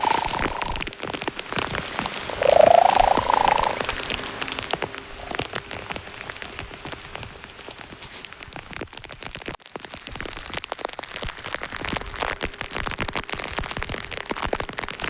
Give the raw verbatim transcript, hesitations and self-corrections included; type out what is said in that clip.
(no speech)